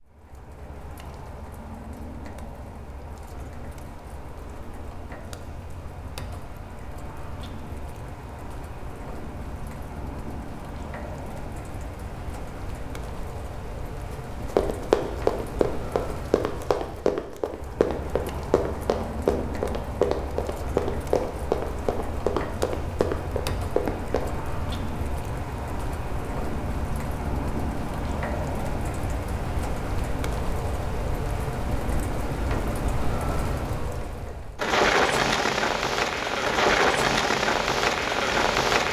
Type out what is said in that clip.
(no speech)